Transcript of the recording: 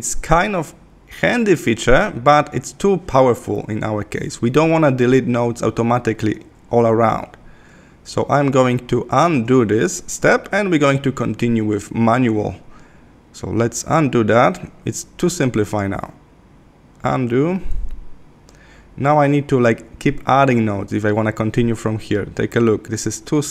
It's kind of handy feature, but it's too powerful in our case. We don't want to delete nodes automatically all around. So I'm going to undo this step and we're going to continue with manual. So let's undo that. It's too simplified now. Undo. Now I need to keep adding nodes if I want to continue from here. Take a look. This is too